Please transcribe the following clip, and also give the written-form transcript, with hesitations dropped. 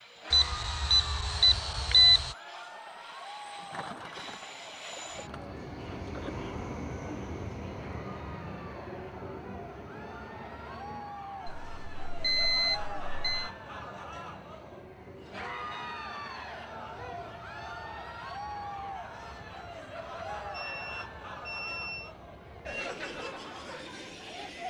(no speech)